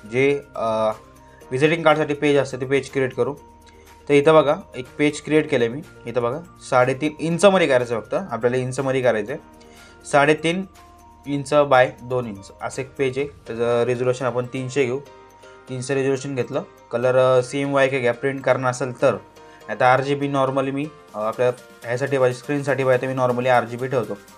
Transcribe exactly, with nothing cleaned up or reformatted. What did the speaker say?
जे visiting कार्डसाठी page असतं ते पेज क्रिएट करू. तर इथं बघा एक पेज क्रिएट केलं आहे मी. इथं बघा साडेतीन इंचमध्ये करायचं फक्त आपल्याला, इंचमध्ये करायचं आहे. साडेतीन इंच बाय दोन इंच असं एक पेज आहे. त्याचं रेझोल्युशन आपण तीनशे घेऊ. तीनशे रेझोल्युशन घेतलं. कलर सी एम वाय के घ्या प्रिंट करणार असेल तर. आता आर जी बी नॉर्मली मी आपल्या ह्यासाठी पाहिजे स्क्रीनसाठी पाहिजे मी नॉर्मली आर जी बी ठेवतो.